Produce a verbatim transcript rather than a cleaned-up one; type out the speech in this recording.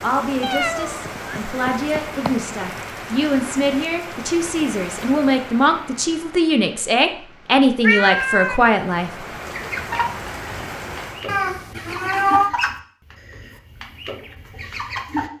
I'll be Augustus and Pelagia Augusta. You and Smid here, the two Caesars, and we'll make the monk the chief of the eunuchs, eh? Anything you like for a quiet life.